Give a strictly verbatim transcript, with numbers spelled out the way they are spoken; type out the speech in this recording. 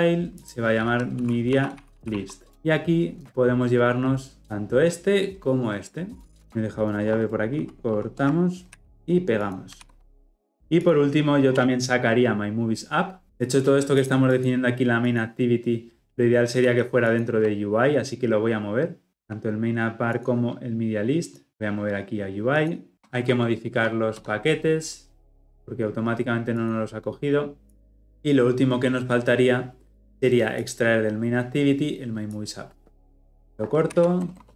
se va a llamar media list. Y aquí podemos llevarnos tanto este como este. Me he dejado una llave por aquí, cortamos y pegamos. Y por último yo también sacaría My Movies App. De hecho todo esto que estamos definiendo aquí, la Main Activity, lo ideal sería que fuera dentro de U I, así que lo voy a mover. Tanto el Main App Bar como el Media List. Voy a mover aquí a U I. Hay que modificar los paquetes porque automáticamente no nos los ha cogido. Y lo último que nos faltaría sería extraer del Main Activity el My Movies App. Lo corto,